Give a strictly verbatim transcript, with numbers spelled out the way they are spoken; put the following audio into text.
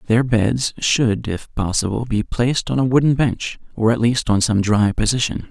Their beds should, if possible, be placed on a wooden bench, or at least on some dry position.